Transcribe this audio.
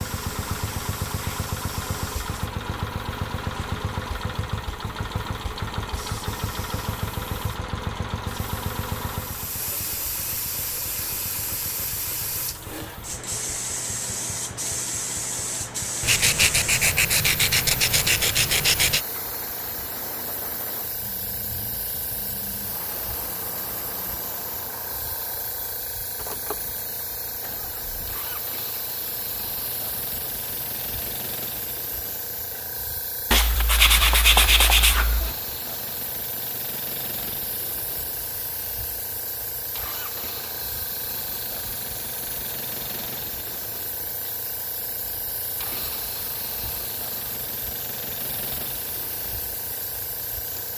(no speech)